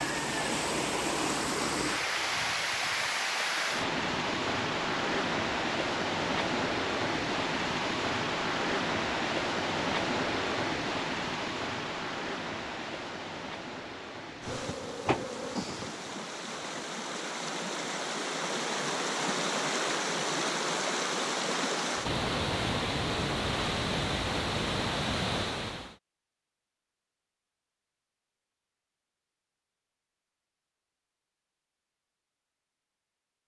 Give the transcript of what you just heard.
(no speech)